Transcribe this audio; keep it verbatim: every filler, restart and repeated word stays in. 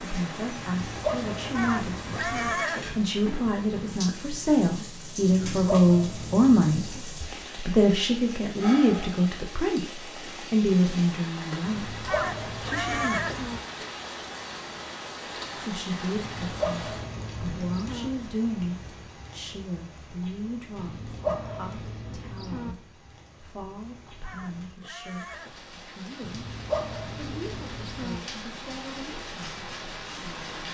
and just asked her what she wanted for tea, and she replied that it was not for sale, either for gold or money, but that if she could get leave to go to the Prince and be with him during the night, she should have tea. So she bathed herself, and while she was doing it, she let three drops of hot tallow fall upon the shirt of her youth. "What do you have to say to this bad arrangement?" she asked.